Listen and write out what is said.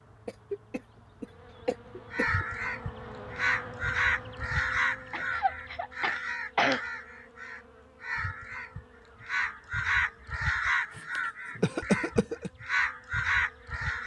(no speech)